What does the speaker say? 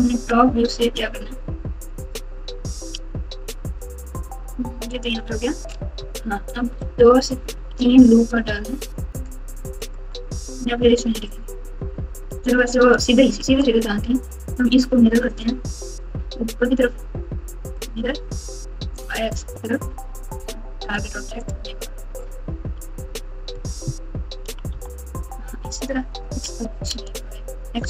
Top view से क्या करना है, ये तो यहाँ पर हो गया। हाँ, अब 2 से 3 लूप डालना या फिर इसमें लिखेंगे। चलो वैसे वो सीधे डालते हैं। हम इसको मिरर करते हैं ऊपर की तरफ, मिरर एक्स की तरफ, टारगेट ऑब्जेक्ट इसी तरह एक्स